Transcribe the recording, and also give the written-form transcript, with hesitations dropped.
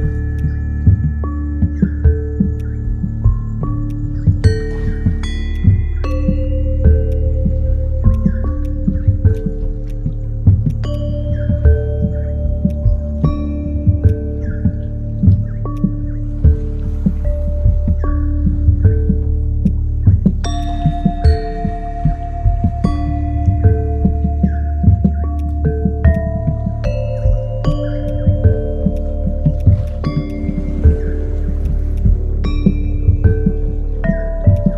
(no speech)